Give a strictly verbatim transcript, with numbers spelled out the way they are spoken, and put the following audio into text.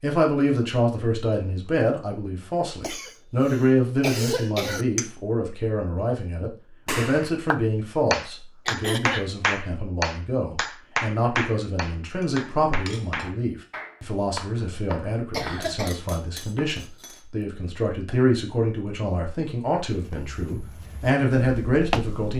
If I believe that Charles the First died in his bed, I believe falsely. No degree of vividness in my belief, or of care in arriving at it, prevents it from being false, again because of what happened long ago, and not because of any intrinsic property of my belief. Philosophers have failed adequately to satisfy this condition. They have constructed theories according to which all our thinking ought to have been true, and have then had the greatest difficulty